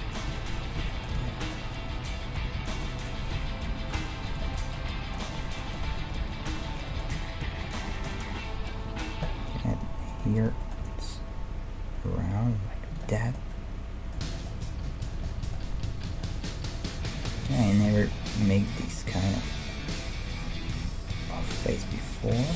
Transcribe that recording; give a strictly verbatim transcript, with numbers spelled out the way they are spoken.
And here it's around like that. I never made this kind of, of face before.